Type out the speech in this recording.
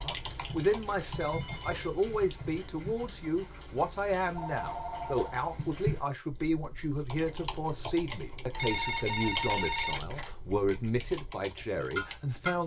Within myself I shall always be towards you what I am now, though outwardly I shall be what you have heretofore seen me. A case of the new domicile were admitted by Jerry and found